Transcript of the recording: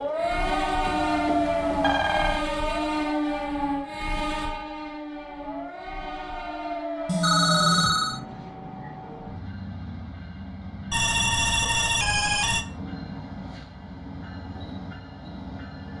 (no speech)